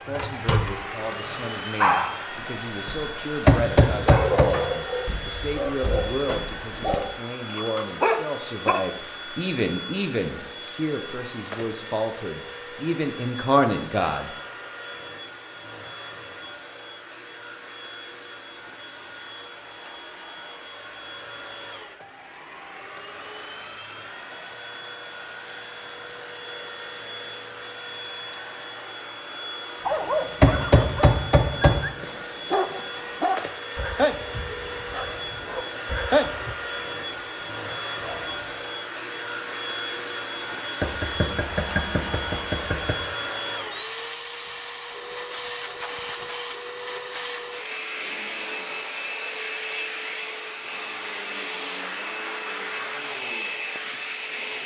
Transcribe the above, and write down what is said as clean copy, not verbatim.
Pressenberg was called the Son of Man because he was so purebred in cosmopolitan, the savior of the world because he had slain war and himself survived. Even, here Percy's voice faltered, even incarnate God. Hey!